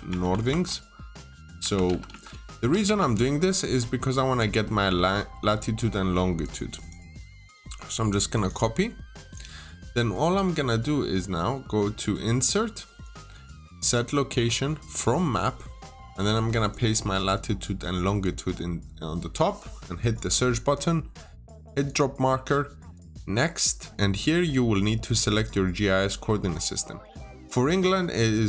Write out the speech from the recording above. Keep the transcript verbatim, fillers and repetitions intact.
Northings. So the reason I'm doing this is because I want to get my la latitude and longitude. So I'm just gonna copy. Then all I'm gonna do is now go to insert, set location from map, and then I'm gonna paste my latitude and longitude in on the top and hit the search button, hit drop marker, next, and here you will need to select your G I S coordinate system. For England it is